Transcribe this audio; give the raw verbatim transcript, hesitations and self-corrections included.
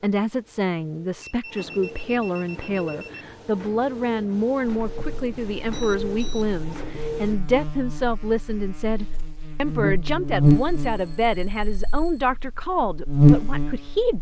and as it sang, the spectres grew paler and paler. The blood ran more and more quickly through the Emperor's weak limbs, and Death himself listened and said, "The Emperor jumped at once out of bed and had his own doctor called, but what could he